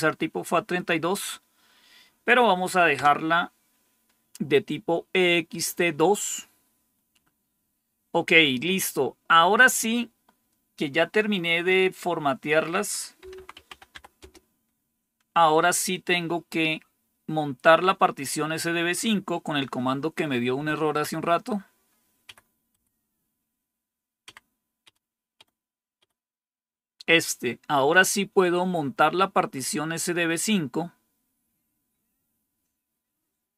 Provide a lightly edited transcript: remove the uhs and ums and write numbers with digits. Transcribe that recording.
ser tipo FAT32, pero vamos a dejarla de tipo EXT2. Ok, listo. Ahora sí que ya terminé de formatearlas. Ahora sí tengo que montar la partición SDB5 con el comando que me dio un error hace un rato. Ahora sí puedo montar la partición SDB5.